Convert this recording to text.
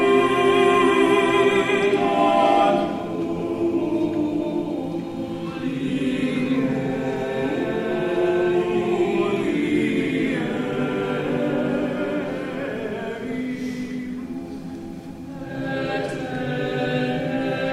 (no speech)